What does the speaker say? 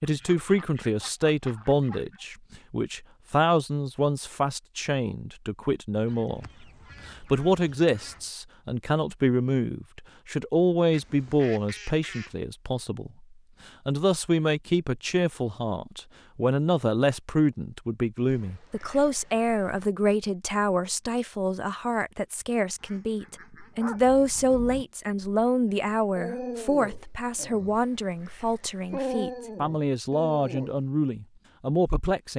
It is too frequently a state of bondage, which thousands once fast chained to quit no more. But what exists, and cannot be removed, should always be borne as patiently as possible. And thus we may keep a cheerful heart, when another less prudent would be gloomy. The close air of the grated tower stifles a heart that scarce can beat. And though so late and lone the hour, forth pass her wandering, faltering feet. Family is large and unruly, a more perplexing